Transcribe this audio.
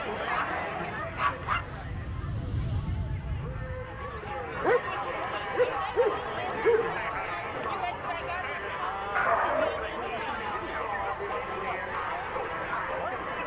(no speech)